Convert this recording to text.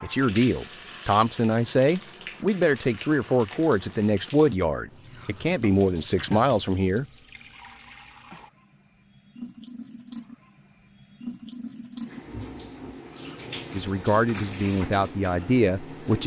It's your deal. Thompson, I say, we'd better take 3 or 4 cords at the next wood yard. It can't be more than 6 miles from here. Is regarded as being without the idea, which